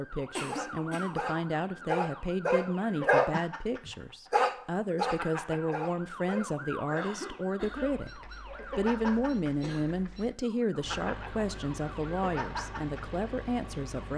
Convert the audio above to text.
pictures and wanted to find out if they had paid good money for bad pictures. Others because they were warm friends of the artist or the critic. But even more men and women went to hear the sharp questions of the lawyers and the clever answers of